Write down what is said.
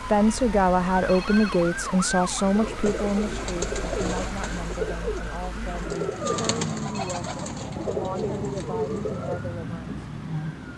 Then Sir Galahad opened the gates and saw so much people in the streets that he might not number them, and all fled him, terror and welcome, the long and the abiding in their deliverance.